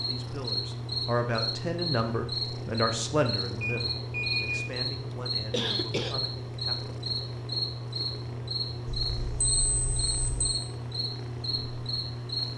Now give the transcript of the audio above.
These pillars are about 10 in number and are slender in the middle, expanding at one end into a conical capital.